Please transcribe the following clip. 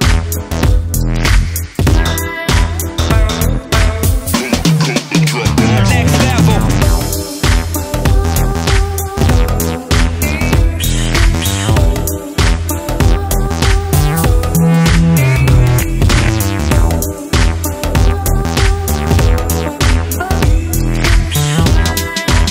(no speech)